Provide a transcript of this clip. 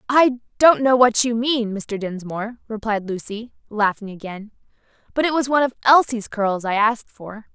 "I don't know what you mean, Mr. Dinsmore," replied Lucy, laughing again. "But it was one of Elsie's curls I asked for."